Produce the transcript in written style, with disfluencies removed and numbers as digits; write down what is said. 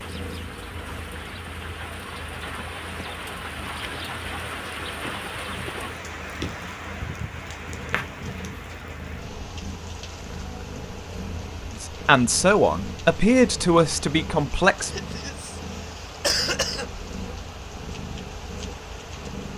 and so on, appeared to us to be complex